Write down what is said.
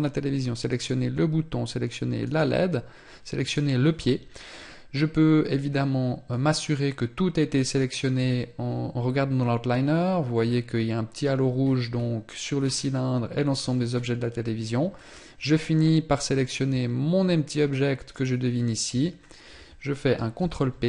la télévision, sélectionner le bouton, sélectionner la LED, sélectionner le pied. Je peux évidemment m'assurer que tout a été sélectionné en regardant dans l'outliner. Vous voyez qu'il y a un petit halo rouge donc sur le cylindre et l'ensemble des objets de la télévision. Je finis par sélectionner mon empty object que je devine ici. Je fais un CTRL P